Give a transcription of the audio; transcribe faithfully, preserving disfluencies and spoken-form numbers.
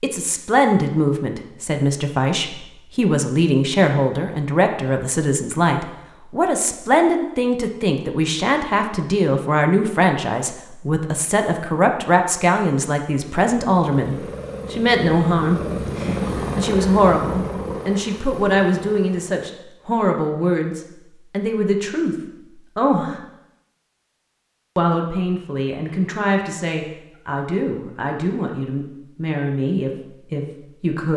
"It's a splendid movement," said Mister Fyshe. He was a leading shareholder and director of the Citizens' Light. "What a splendid thing to think that we shan't have to deal for our new franchise with a set of corrupt rapscallions like these present aldermen." She meant no harm, and she was horrible, and she put what I was doing into such horrible words, and they were the truth. Oh! Swallowed painfully and contrived to say, "I do, I do want you to marry me if, if you could."